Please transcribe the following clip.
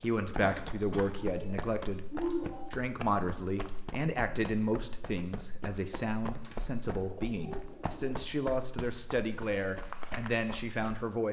He went back to the work he had neglected, drank moderately, and acted in most things as a sound, sensible being. Since she lost their steady glare, and then she found her voice.